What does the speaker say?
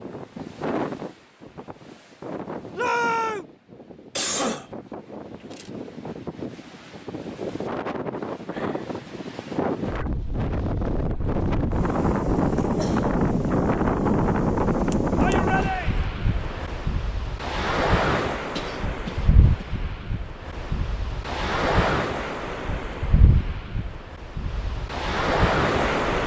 No! Are you ready?